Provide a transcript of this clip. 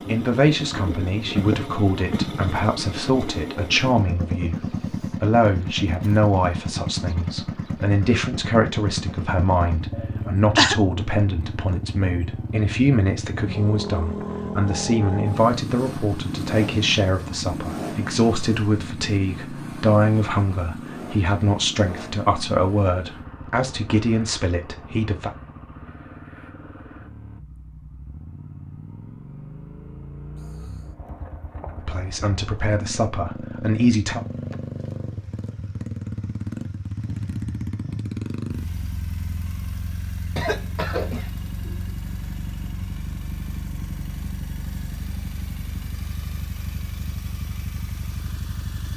In Vivacious company she would have called it, and perhaps have thought it, a charming view. Alone she had no eye for such things, an indifference characteristic of her mind, and not at all dependent upon its mood. In a few minutes the cooking was done, and the seaman invited the reporter to take his share of the supper. Exhausted with fatigue, dying of hunger, he had not strength to utter a word. As to Gideon Spilett, he devoured. Place and to prepare the supper, an easy task.